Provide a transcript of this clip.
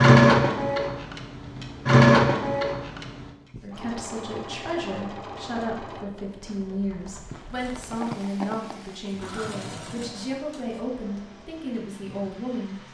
Kept such a treasure shut up for 15 years. Went softly and knocked at the chamber door, which Giroflée opened, thinking it was the old woman.